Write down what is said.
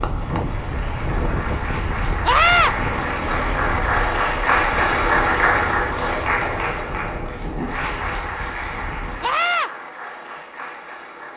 (no speech)